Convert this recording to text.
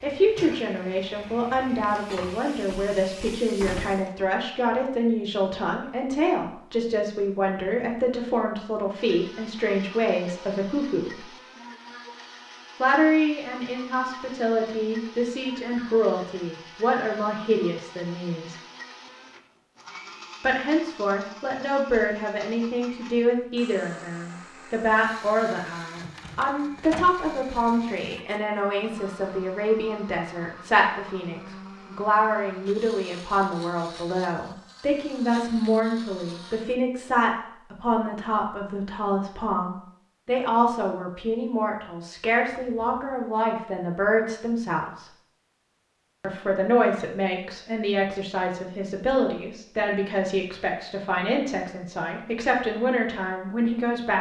A future generation will undoubtedly wonder where this peculiar kind of thrush got its unusual tongue and tail, just as we wonder at the deformed little feet and strange ways of a cuckoo. Flattery and inhospitality, deceit and cruelty, what are more hideous than these? But henceforth let no bird have anything to do with either of them, the bat or the owl. On the top of a palm tree, in an oasis of the Arabian desert, sat the phoenix, glowering moodily upon the world below. Thinking thus mournfully, the phoenix sat upon the top of the tallest palm. They also were puny mortals, scarcely longer of life than the birds themselves. For the noise it makes, and the exercise of his abilities, than because he expects to find insects in sight, except in winter time, when he goes back